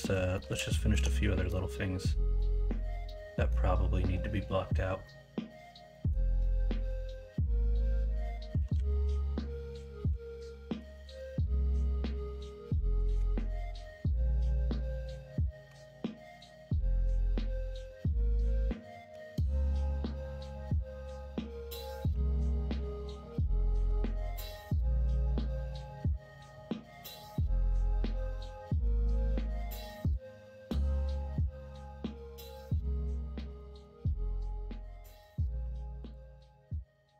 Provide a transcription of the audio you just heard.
just finish a few other little things that probably need to be blocked out.